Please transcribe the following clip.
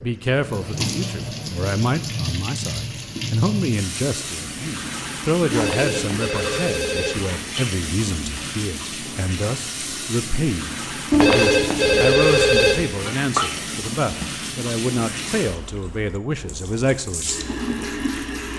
Be careful for the future, or I might, on my side, and only in jest with you, throw at your head some repartee which you have every reason to fear, and thus repay you. I rose from the table and answered with a bow that I would not fail to obey the wishes of His Excellency.